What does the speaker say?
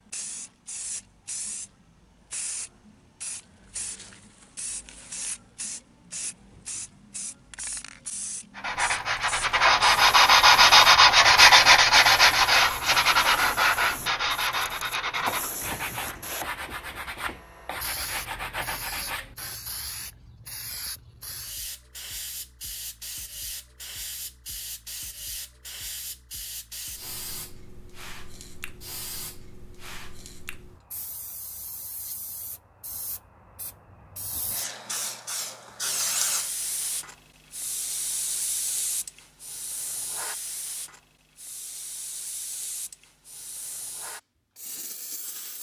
(no speech)